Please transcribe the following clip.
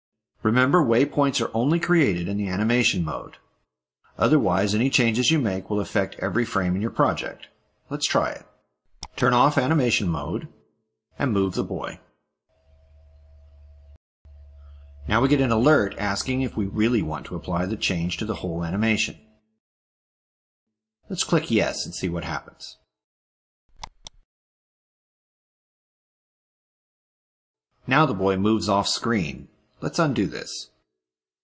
Remember, waypoints are only created in the animation mode. Otherwise, any changes you make will affect every frame in your project. Let's try it. Turn off animation mode and move the boy. Now we get an alert asking if we really want to apply the change to the whole animation. Let's click yes and see what happens. Now the boy moves off screen. Let's undo this.